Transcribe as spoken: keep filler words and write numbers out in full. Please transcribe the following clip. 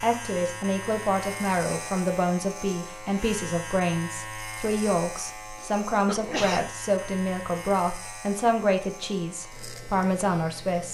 Add to it an equal part of marrow from the bones of beef and pieces of brains, three yolks, some crumbs of bread soaked in milk or broth, and some grated cheese, Parmesan or Swiss.